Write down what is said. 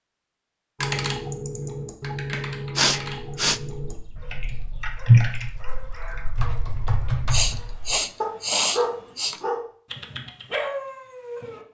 (no speech)